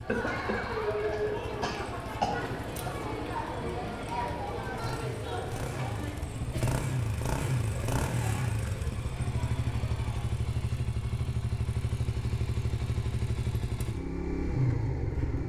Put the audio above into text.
(no speech)